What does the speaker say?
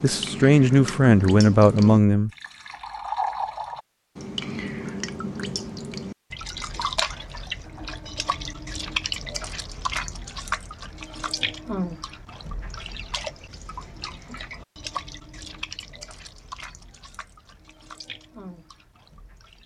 this strange new friend who went about among them.